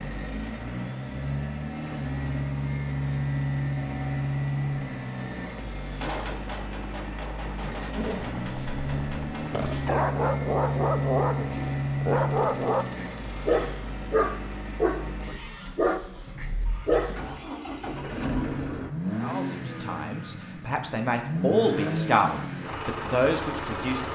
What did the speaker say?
Into times, perhaps they might all be discarded, but those which produce